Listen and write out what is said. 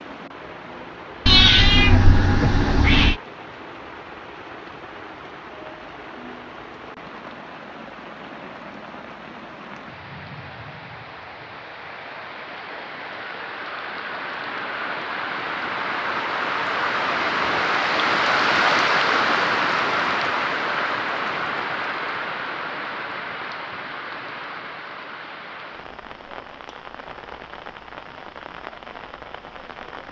(no speech)